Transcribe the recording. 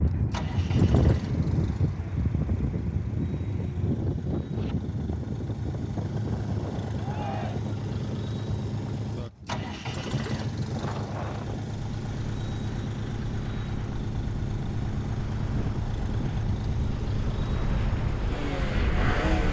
(no speech)